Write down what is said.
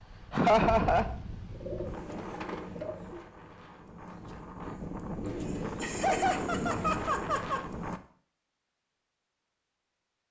(no speech)